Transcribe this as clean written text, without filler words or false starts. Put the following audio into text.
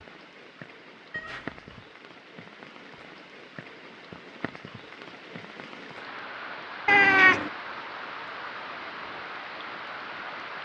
(no speech)